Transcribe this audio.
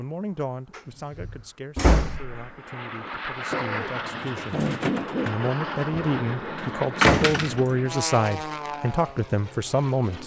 When morning dawned, Usanga could scarcely wait for an opportunity to put his scheme into execution. And the moment that he had eaten, he called several of his warriors aside and talked with them for some moments.